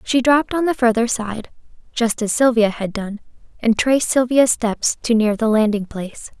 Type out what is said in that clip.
She dropped on the further side, just as Sylvia had done, and traced Sylvia's steps to near the landing place.